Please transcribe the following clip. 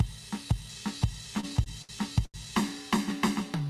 (no speech)